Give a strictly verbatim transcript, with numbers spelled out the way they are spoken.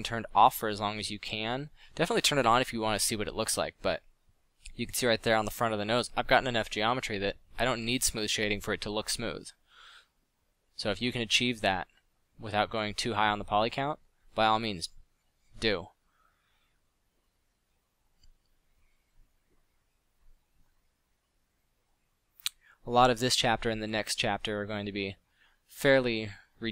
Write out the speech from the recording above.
turned off for as long as you can. Definitely turn it on if you want to see what it looks like, but you can see right there on the front of the nose, I've gotten enough geometry that I don't need smooth shading for it to look smooth. So if you can achieve that without going too high on the poly count, by all means, do. A lot of this chapter and the next chapter are going to be fairly